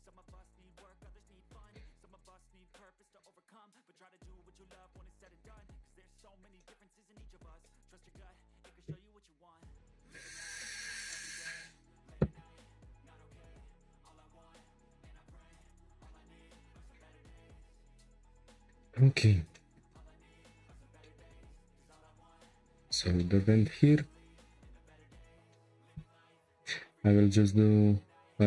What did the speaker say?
Some of us need work, others need fun. Some of us need purpose to overcome. But try to do what you love when it's said and done, cause there's so many differences in each of us. Trust your gut, it can show you what you want. Live at night, every day, late at night, not okay. All I want, and I pray, all I need are some better days. Okay. So the vent here, I will just do